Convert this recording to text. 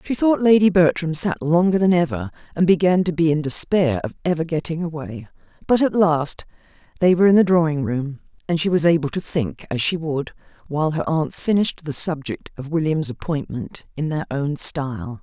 She thought Lady Bertram sat longer than ever and began to be in despair of ever getting away. But at last they were in the drawing-room, and she was able to think as she would, while her aunts finished the subject of William's appointment in their own style.